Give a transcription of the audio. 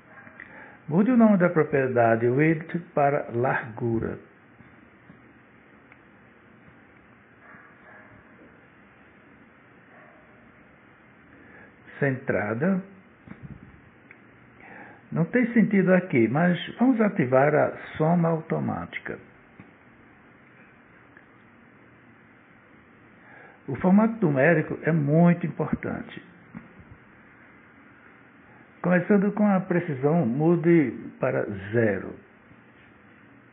Mude o nome da propriedade width para largura. Centrada. Não tem sentido aqui, mas vamos ativar a soma automática. O formato numérico é muito importante. Começando com a precisão, mude para 0.